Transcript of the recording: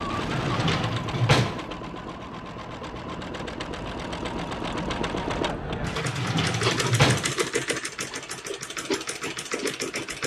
(no speech)